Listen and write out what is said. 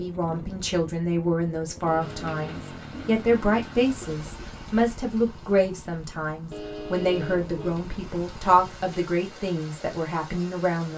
romping children they were in those far off times, yet their bright faces must have looked grave sometimes when they heard the grown people talk of the great things that were happening around them.